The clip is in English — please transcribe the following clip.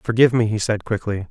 "Forgive me," he said quickly.